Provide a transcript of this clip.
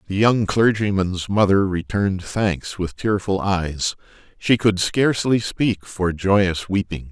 The young clergyman's mother returned thanks with tearful eyes. She could scarcely speak for joyous weeping.